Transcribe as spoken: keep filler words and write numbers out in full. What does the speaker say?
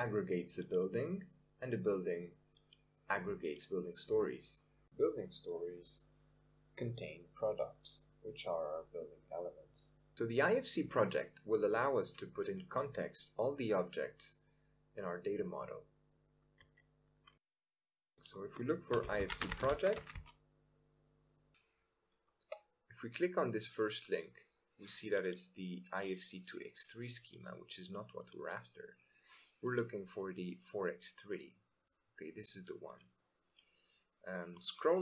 aggregates a building, and a building aggregates building stories. Building stories contain products, which are our building elements. So the I F C project will allow us to put in context all the objects in our data model. So if we look for I F C project, if we click on this first link, you see that it's the I F C two by three schema, which is not what we're after. We're looking for the four by three. Okay, this is the one. Um, scroll